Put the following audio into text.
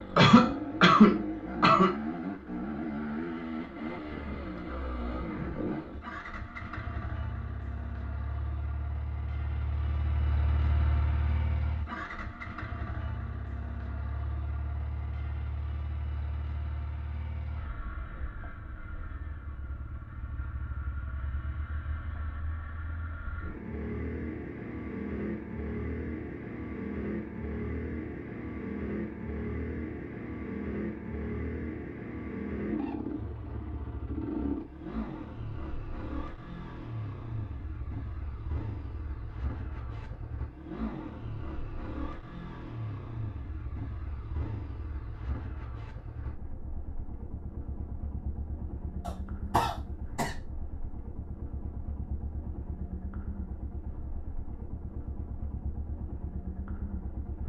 (no speech)